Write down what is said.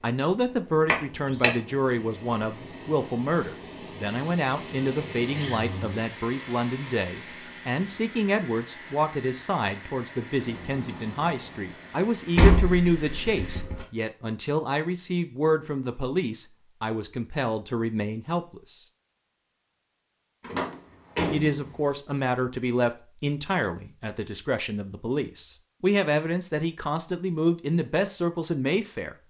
I know that the verdict returned by the jury was one of willful murder. Then I went out into the fading light of that brief London day, and seeking Edwards, walked at his side towards the busy Kensington High Street. I was eager to renew the chase, yet until I received word from the police, I was compelled to remain helpless. It is, of course, a matter to be left entirely at the discretion of the police. We have evidence that he constantly moved in the best circles in Mayfair,